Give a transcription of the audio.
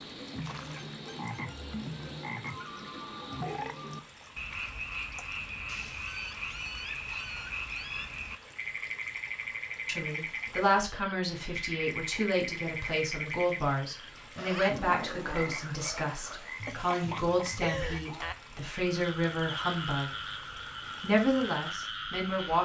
The last comers of 58 were too late to get a place on the gold bars, and they went back to the coast in disgust, calling the gold stampede the Fraser River humbug. Nevertheless, men were walking